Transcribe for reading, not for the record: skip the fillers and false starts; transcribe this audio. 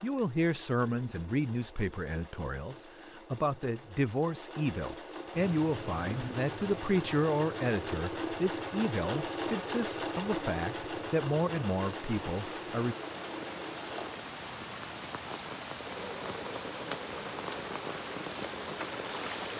You will hear sermons and read newspaper editorials about the divorce evil, and you will find that to the preacher or editor, this evil consists of the fact that more and more people are